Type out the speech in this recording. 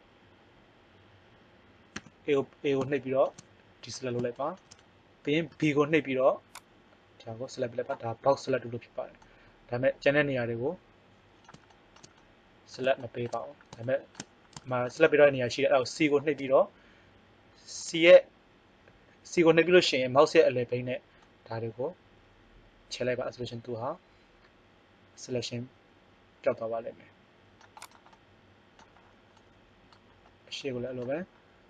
A ကိုနှိပ်ပြီးတော့ဒီ select လုပ်လိုက်ပါပြီးရင် B ကိုနှိပ်ပြီးတော့ဒါကို select လိုက်ပါဒါ box select လို့ဖြစ်ပါတယ်ဒါပေမဲ့ကျန်တဲ့နေရာတွေကို select မပေးပါဘူးဒါပေမဲ့မှာ select ပေးတဲ့နေရာရှိတယ်အဲ့ဒါ C ကိုနှိပ်ပြီးတော့ C ကိုနှိပ်ပြီးလို့ရှိရင် mouse ရဲ့အလယ်ဘိန်းနဲ့ဒါတွေကိုချဲလိုက်ပါ selection 2 ဟာ selection ကြောက်သွားပါလိမ့်မယ်အရှိကိုလည်းအဲ့လိုပဲ